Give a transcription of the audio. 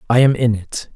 I am in it.